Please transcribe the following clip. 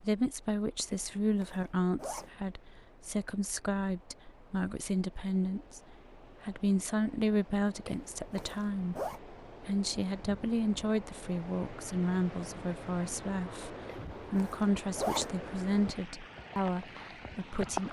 limits by which this rule of her aunt's had circumscribed Margaret's independence had been silently rebelled against at the time, and she had doubly enjoyed the free walks and rambles of her forest life, and the contrast which they presented, power of putting